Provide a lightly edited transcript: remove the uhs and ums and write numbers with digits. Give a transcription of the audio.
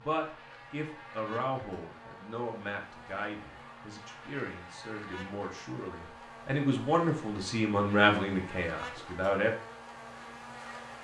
But if Araujo had no map to guide him, his experience served him more surely, and it was wonderful to see him unraveling the chaos without effort.